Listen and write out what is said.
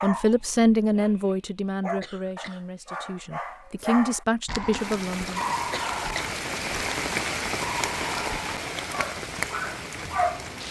On Philip sending an envoy to demand reparation and restitution, the king dispatched the Bishop of London.